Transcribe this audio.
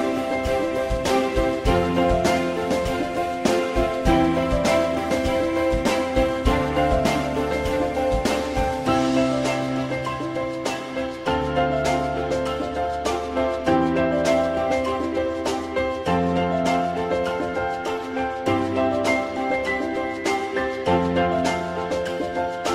(no speech)